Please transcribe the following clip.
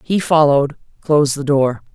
He followed, closed the door.